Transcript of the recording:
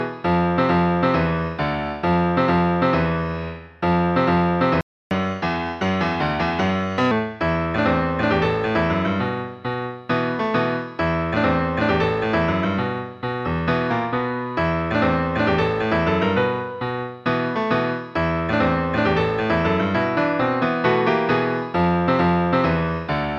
(no speech)